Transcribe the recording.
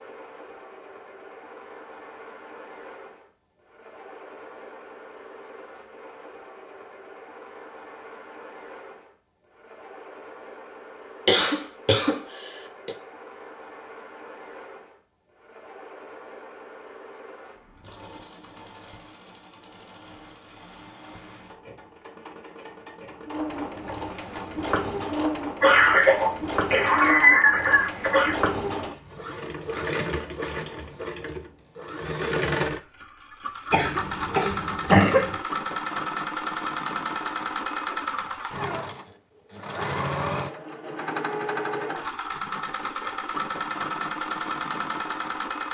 (no speech)